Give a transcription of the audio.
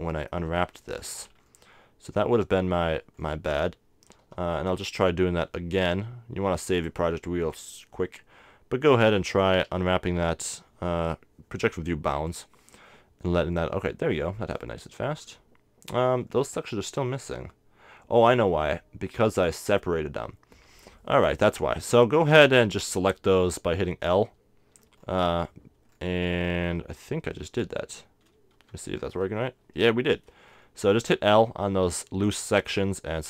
when I unwrapped this. So that would have been my bad. And I'll just try doing that again. You want to save your project real quick. But go ahead and try unwrapping that projectile view bounds. And letting that... Okay, there you go. That happened nice and fast. Those sections are still missing. Oh, I know why. Because I separated them. Alright, that's why. So go ahead and just select those by hitting L. And I think I just did that. Let's see if that's working right. Yeah, we did. So just hit L on those loose sections and